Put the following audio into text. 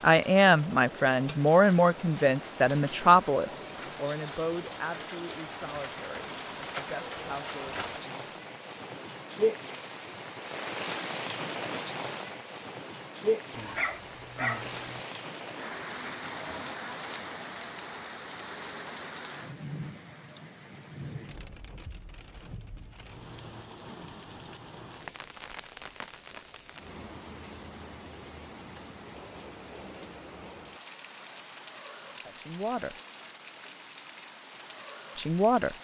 I am, my friend, more and more convinced that a metropolis, or an abode absolutely solitary, is the best calculation. Water.